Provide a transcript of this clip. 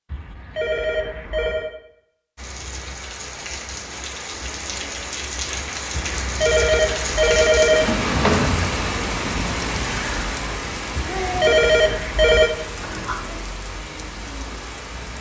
(no speech)